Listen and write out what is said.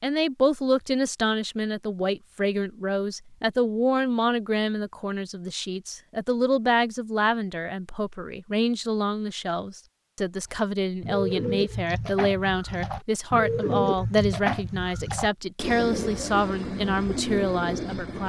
and they both looked in astonishment at the white, fragrant rose, at the worn monogram in the corners of the sheets, at the little bags of lavender and potpourri ranged along the shelves, at this coveted and elegant Mayfair that lay around her, this heart of all that is recognized, accepted, carelessly sovereign in our materialized upper class.